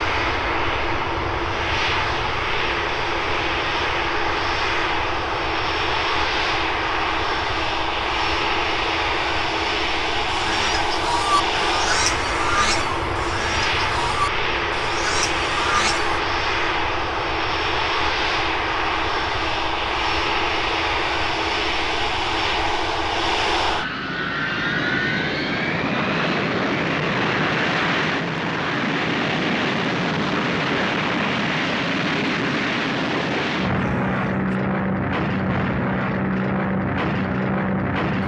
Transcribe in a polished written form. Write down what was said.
(no speech)